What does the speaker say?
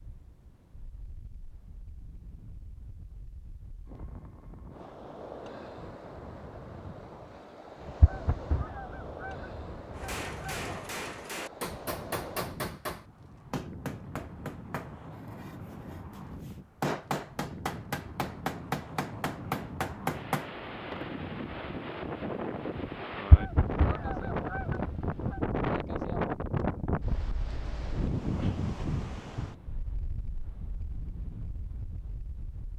(no speech)